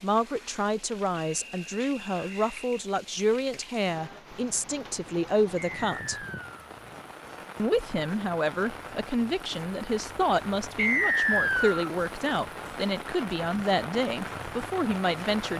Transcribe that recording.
Margaret tried to rise and drew her ruffled, luxuriant hair instinctively over the cut. With him, however, a conviction that his thought must be much more clearly worked out than it could be on that day, before he might venture